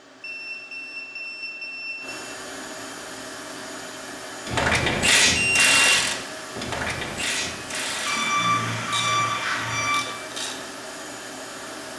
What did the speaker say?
(no speech)